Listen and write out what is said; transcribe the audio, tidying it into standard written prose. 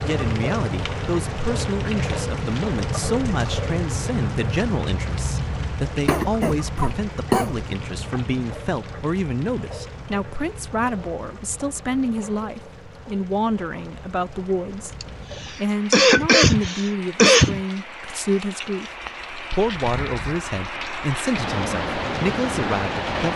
Yet in reality, those personal interests of the moment so much transcend the general interests that they always prevent the public interest from being felt or even noticed. Now Prince Ratibor was still spending his life in wandering about the woods, and not even the beauty of the spring could soothe his grief. Poured water over his head and scented himself, Nicholas arrived at the